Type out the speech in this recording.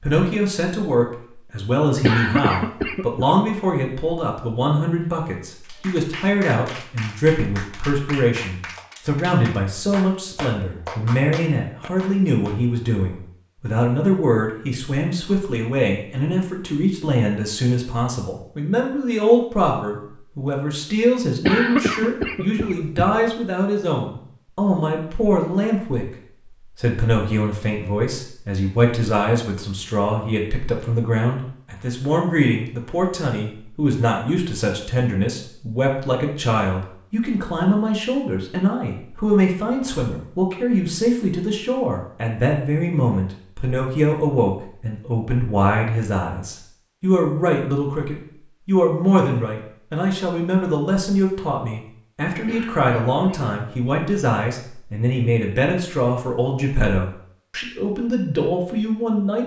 Pinocchio set to work as well as he knew how, but long before he had pulled up the 100 buckets, he was tired out and dripping with perspiration. Surrounded by so much splendor, the Marionette hardly knew what he was doing. Without another word he swam swiftly away in an effort to reach land as soon as possible. Remember the old proverb, "Whoever steals his neighbor's shirt usually dies without his own." "Oh, my poor Lampwick!" said Pinocchio in a faint voice, as he wiped his eyes with some straw he had picked up from the ground. At this warm greeting the poor Tunny, who was not used to such tenderness, wept like a child. "You can climb on my shoulders, and I, who am a fine swimmer, will carry you safely to the shore." At that very moment Pinocchio awoke and opened wide his eyes. "You are right, little Cricket, you are more than right, and I shall remember the lesson you have taught me." After he had cried a long time he wiped his eyes, and then he made a bed of straw for old Geppetto. "She opened the door for you one night